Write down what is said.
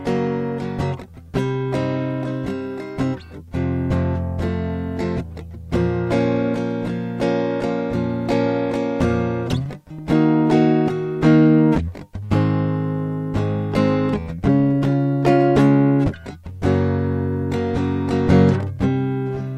(no speech)